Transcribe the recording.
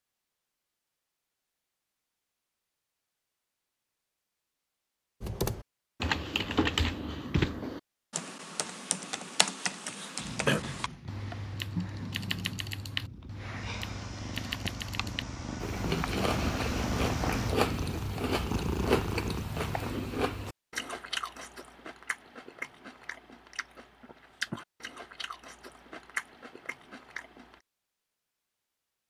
(no speech)